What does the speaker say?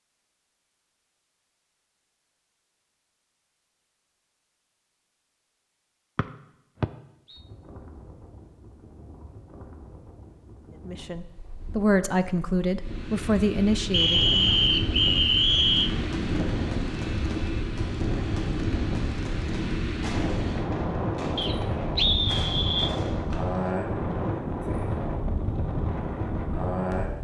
Admission. The words I concluded were for the initiated.